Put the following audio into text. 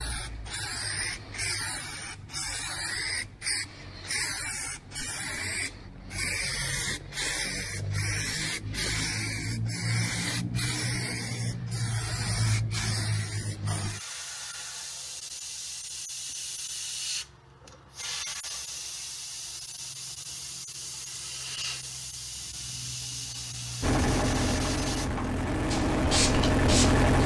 (no speech)